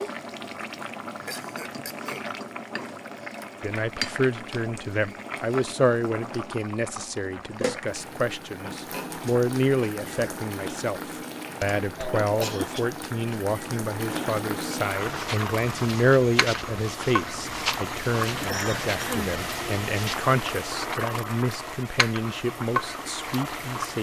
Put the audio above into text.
and I prefer to turn to them. I was sorry when it became necessary to discuss questions more nearly affecting myself. A lad of 12 or 14 walking by his father's side and glancing merrily up at his face. I turn and look after them, and am conscious that I have missed companionship most sweet and safe.